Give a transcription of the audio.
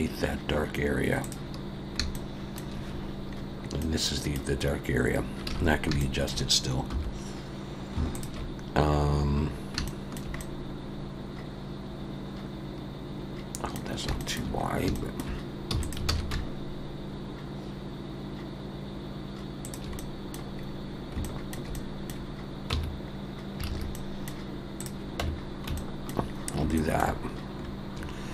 that dark area. And this is the dark area. And that can be adjusted still. Oh, that's not too wide, but I'll do that.